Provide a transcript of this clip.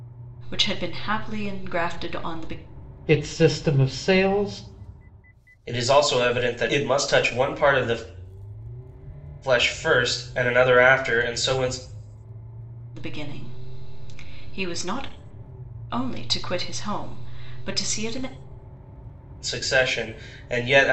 which had been happily engrafted on its system of sails. It is also evident that it must touch one part of the flesh first and another after, and so in the beginning. He was not only to quit his home, but to see it in succession, and yet